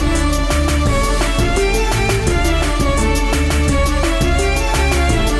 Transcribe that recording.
(no speech)